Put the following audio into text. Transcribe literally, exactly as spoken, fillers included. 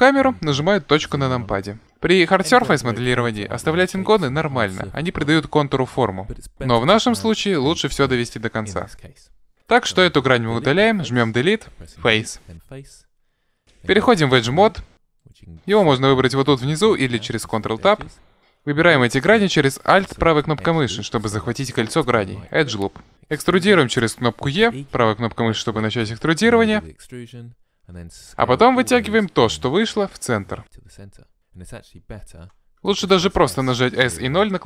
камеру, нажимаю точку на нампаде. При Hard Surface моделировании оставлять ингоны нормально, они придают контуру форму. Но в нашем случае лучше все довести до конца. Так что эту грань мы удаляем, жмем Delete, Face. Переходим в Edge Mode. Его можно выбрать вот тут внизу или через Ctrl-Tab. Выбираем эти грани через Alt правой кнопкой мыши, чтобы захватить кольцо граней, Edge Loop. Экструдируем через кнопку E, правой кнопкой мыши, чтобы начать экструдирование. А потом вытягиваем то, что вышло, в центр. Лучше даже просто нажать S и ноль на